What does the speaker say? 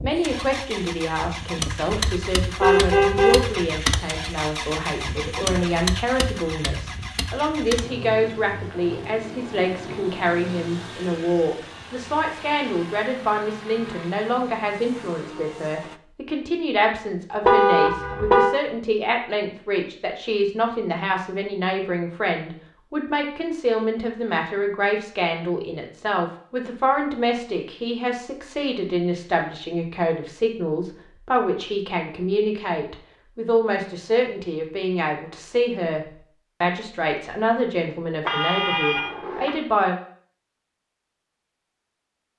Many a question did he ask himself to certify whether he would be entertained malice or hatred, or any uncharitableness. Along this he goes rapidly, as his legs can carry him in a walk. The slight scandal dreaded by Miss Linton no longer has influence with her. The continued absence of her niece, with the certainty at length reached that she is not in the house of any neighbouring friend, would make concealment of the matter a grave scandal in itself. With the foreign domestic he has succeeded in establishing a code of signals by which he can communicate, with almost a certainty of being able to see her. Magistrates and other gentlemen of the neighbourhood, aided by